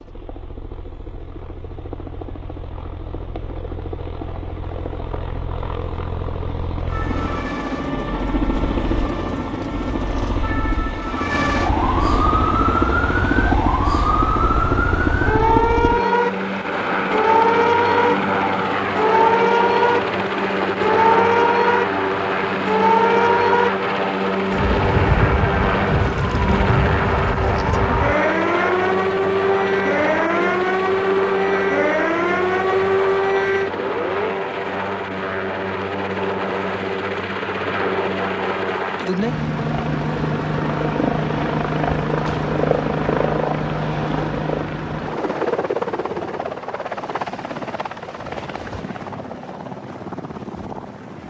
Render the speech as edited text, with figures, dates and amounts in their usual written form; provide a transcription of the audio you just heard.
(no speech)